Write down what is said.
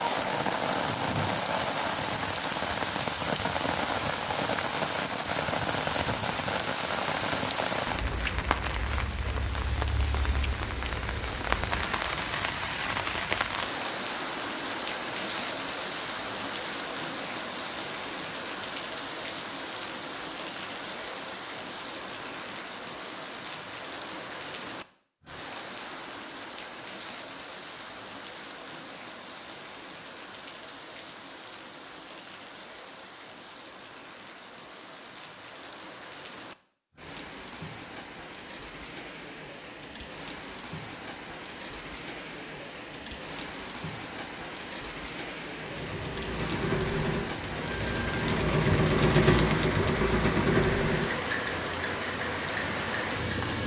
(no speech)